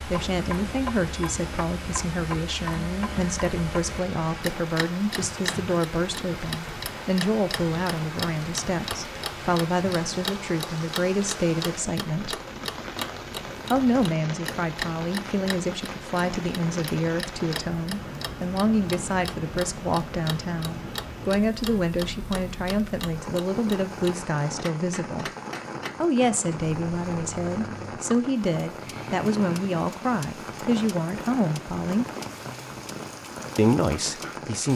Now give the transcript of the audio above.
"They shan't anything hurt you," said Polly, kissing her reassuringly, and stepping briskly off with her burden just as the door burst open. Then Joel flew out on the veranda steps, followed by the rest of the troop in the greatest state of excitement. "Oh, no, Mamsie," cried Polly, feeling as if she could fly to the ends of the earth to atone, and longing beside for the brisk walk downtown. Going up to the window, she pointed triumphantly to the little bit of blue sky still visible. "Oh, yes," said Davy, nodding his head. "So he did. That was when we all cried, 'cause you weren't home, Polly." Being nice, he seemed